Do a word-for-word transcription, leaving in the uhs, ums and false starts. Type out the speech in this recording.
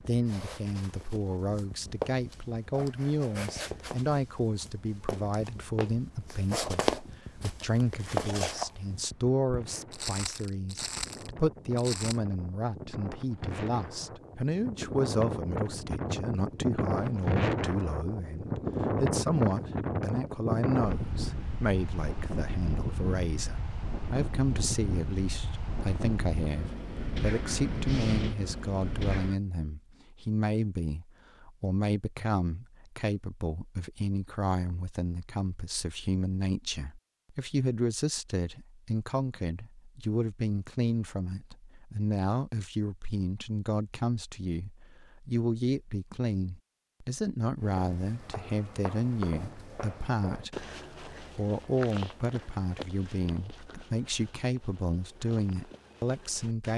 Then began the poor rogues to gape like old mules, and I caused to be provided for them a banquet, with drink of the best, and store of spiceries, to put the old woman in rut and heat of lust. Panurge was of a middle stature, not too high nor too low, and had somewhat an aquiline nose, made like the handle of a razor. I have come to see, at least I think I have, that except a man has God dwelling in him, he may be, or may become, capable of any crime within the compass of human nature. If you had resisted and conquered, you would have been clean from it, and now, if you repent and God comes to you, you will yet be clean. Is it not rather to have that in you, a part, or all but a part of your being, that makes you capable of doing it? Alex and